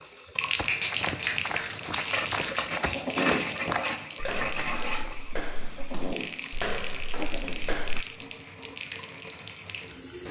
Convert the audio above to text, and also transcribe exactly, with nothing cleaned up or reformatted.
(no speech)